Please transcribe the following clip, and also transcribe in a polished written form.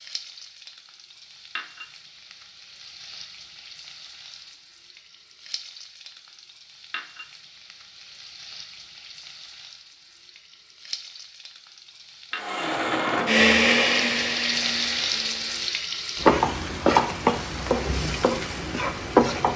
(no speech)